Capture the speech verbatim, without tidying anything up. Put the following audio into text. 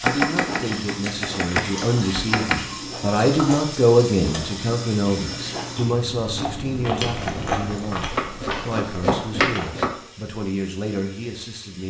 I do not think it necessary to undeceive you, but I did not go again to Count Rinaldo's, whom I saw sixteen years afterwards in Milan. My first was here, but twenty years later he assisted me